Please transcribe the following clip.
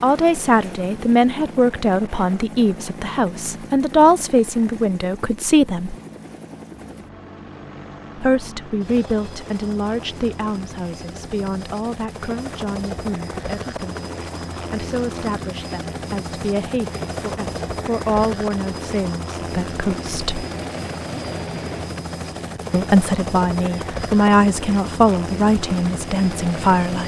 All day Saturday the men had worked out upon the eaves of the house, and the dolls facing the window could see them. First, we rebuilt and enlarged the almshouses beyond all that Colonel John Mahoon had ever built, and so established them as to be a haven forever for all worn-out sailors of that coast. And set it by me, for my eyes cannot follow the writing in this dancing firelight.